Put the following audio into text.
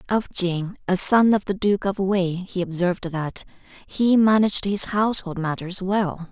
Of Jing, a son of the Duke of Wei, he observed that he managed his household matters well.